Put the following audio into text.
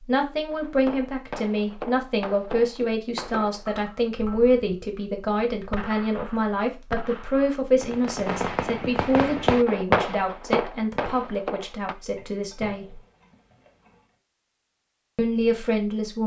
Nothing will bring him back to me, nothing will persuade Eustace that I think him worthy to be the guide and companion of my life, but the proof of his innocence, set before the jury which doubts it, and the public which doubts it to this day. Only a friendless woman.